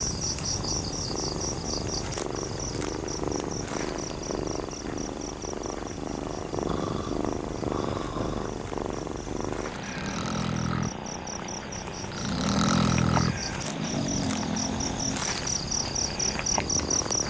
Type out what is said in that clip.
(no speech)